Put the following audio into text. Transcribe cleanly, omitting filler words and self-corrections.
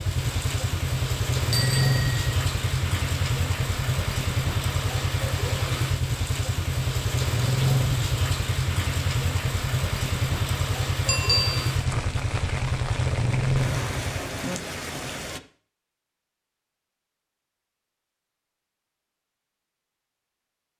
(no speech)